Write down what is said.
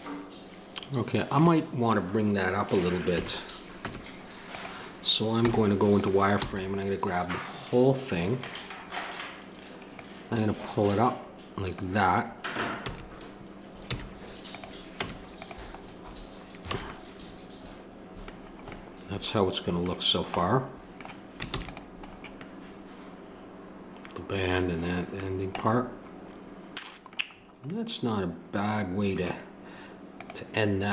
Okay, I might want to bring that up a little bit. So I'm going to go into wireframe and I'm going to grab the whole thing. I'm going to pull it up like that. That's how it's going to look so far. The band and that ending part. And that's not a bad way to end that.